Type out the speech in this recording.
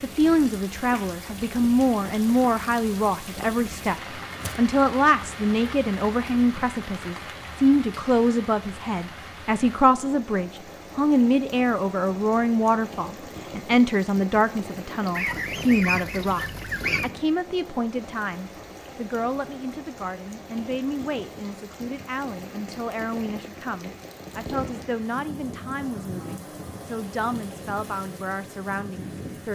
The feelings of the travelers have become more and more highly wrought at every step, until at last the naked and overhanging precipices seem to close above his head as he crosses a bridge hung in mid-air over a roaring waterfall and enters on the darkness of a tunnel hewn out of the rock. I came at the appointed time. The girl let me into the garden and bade me wait in a secluded alley until Arowhena should come. I felt as though not even time was moving, so dumb and spellbound were our surroundings.